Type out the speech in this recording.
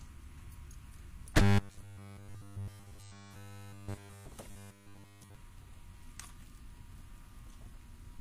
(no speech)